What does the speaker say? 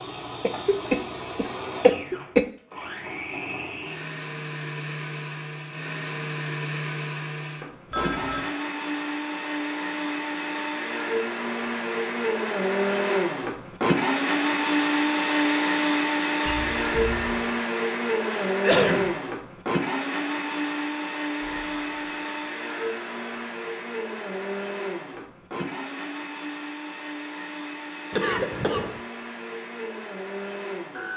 (no speech)